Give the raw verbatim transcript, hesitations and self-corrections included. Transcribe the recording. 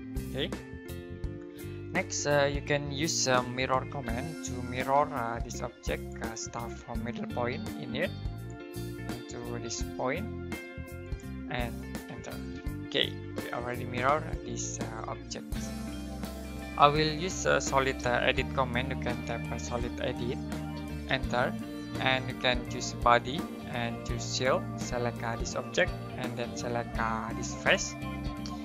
Okay. Next, uh, you can use a uh, mirror command to mirror uh, this object uh, start from middle point in it to this point and enter. Okay, we already mirror this uh, object. I will use a solid uh, edit command. You can type a solid edit, enter, and you can choose body and choose shield. Select uh, this object and then select uh, this face.